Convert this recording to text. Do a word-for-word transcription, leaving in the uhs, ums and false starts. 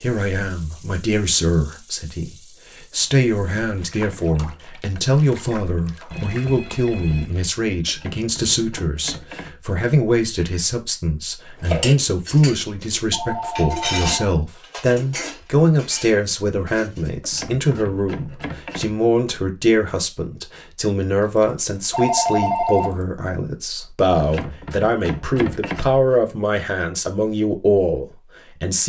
"Here I am, my dear sir," said he. "Stay your hand, therefore, and tell your father, or he will kill me in his rage against the suitors, for having wasted his substance, and been so foolishly disrespectful to yourself." Then, going upstairs with her handmaids into her room, she mourned her dear husband, till Minerva sent sweet sleep over her eyelids. "Bow, that I may prove the power of my hands among you all, and see